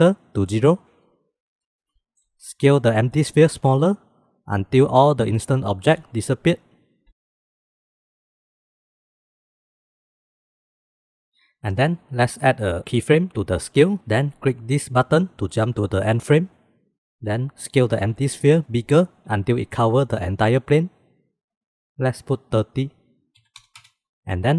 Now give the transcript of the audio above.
factor to 0. Scale the empty sphere smaller until all the instant objects disappear. And then let's add a keyframe to the scale, then click this button to jump to the end frame. Then scale the empty sphere bigger until it covers the entire plane. Let's put 30. And then